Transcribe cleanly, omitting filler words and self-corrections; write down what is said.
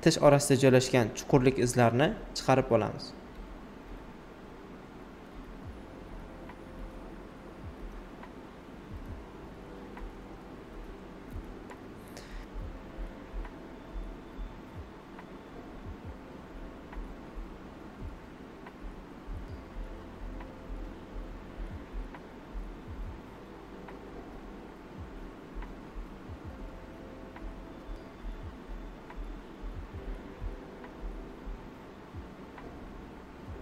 tish orasida joylashgan chuqurlik izlarini chiqarib olamiz.